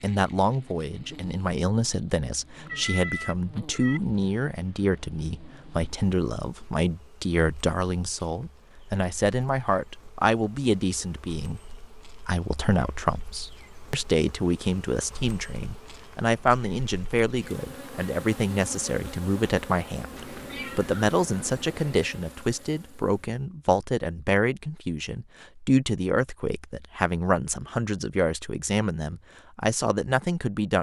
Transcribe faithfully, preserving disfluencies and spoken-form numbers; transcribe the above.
In that long voyage, and in my illness at Venice, she had become too near and dear to me, my tender love, my dear darling soul, and I said in my heart, I will be a decent being. I will turn out trumps. First day till we came to a steam train, and I found the engine fairly good, and everything necessary to move it at my hand. But the metal's in such a condition of twisted, broken, vaulted, and buried confusion, due to the earthquake, that, having run some hundreds of yards to examine them, I saw that nothing could be done